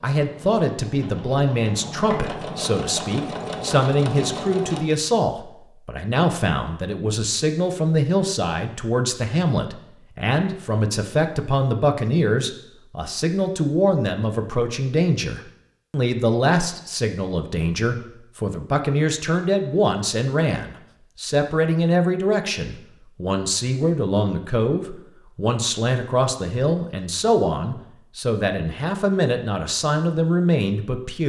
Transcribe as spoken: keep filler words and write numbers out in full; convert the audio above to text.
I had thought it to be the blind man's trumpet, so to speak, summoning his crew to the assault, but I now found that it was a signal from the hillside towards the hamlet, and, from its effect upon the buccaneers, a signal to warn them of approaching danger. Only the last signal of danger, for the buccaneers turned at once and ran, separating in every direction, one seaward along the cove, one slant across the hill, and so on, so that in half a minute not a sign of them remained but Pew.